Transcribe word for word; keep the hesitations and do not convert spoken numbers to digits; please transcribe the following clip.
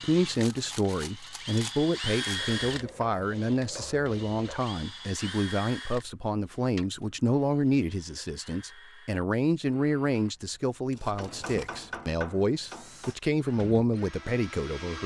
Cooney finished his story, and his bullet pate was bent over the fire an unnecessarily long time as he blew valiant puffs upon the flames which no longer needed his assistance, and arranged and rearranged the skillfully piled sticks. Male voice, which came from a woman with a petticoat over her